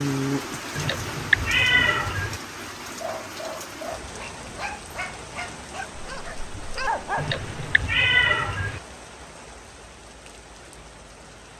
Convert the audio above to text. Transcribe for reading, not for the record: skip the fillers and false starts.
(no speech)